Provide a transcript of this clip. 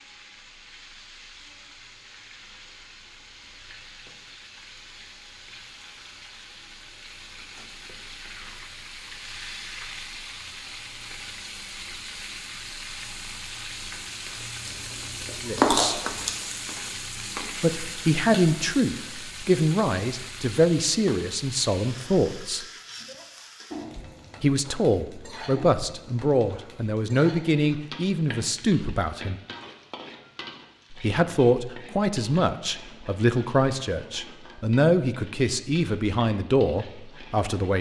But he had in truth given rise to very serious and solemn thoughts. He was tall, robust and broad, and there was no beginning even of a stoop about him. He had thought quite as much of Little Christchurch, and though he could kiss Eva behind the door, after the way